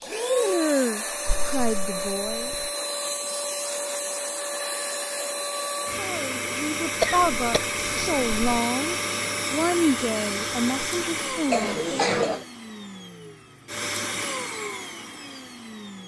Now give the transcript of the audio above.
cried the boy. We would bug us so long. One day, a messenger came.